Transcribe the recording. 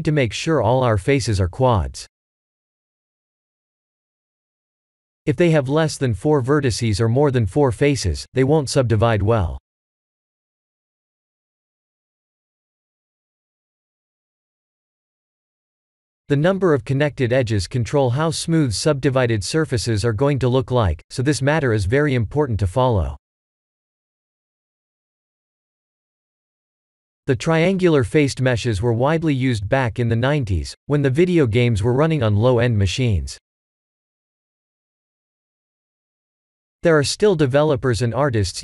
to make sure all our faces are quads. If they have less than 4 vertices or more than 4 faces, they won't subdivide well. The number of connected edges control how smooth subdivided surfaces are going to look like, so this matter is very important to follow. The triangular faced meshes were widely used back in the 90s, when the video games were running on low-end machines. There are still developers and artists